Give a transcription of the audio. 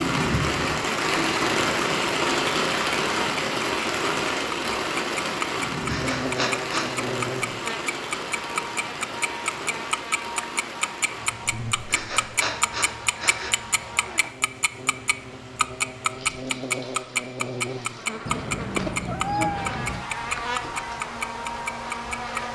(no speech)